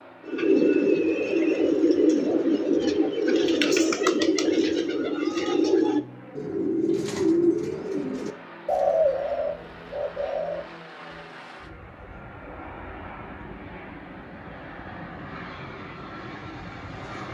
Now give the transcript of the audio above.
(no speech)